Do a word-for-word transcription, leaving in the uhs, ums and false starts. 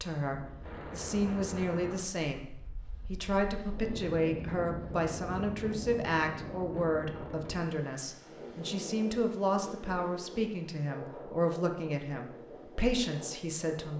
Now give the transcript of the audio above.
to her. The scene was nearly the same. He tried to propitiate her by some unobtrusive act or word of tenderness, and she seemed to have lost the power of speaking to him or of looking at him. "Patience!" he said to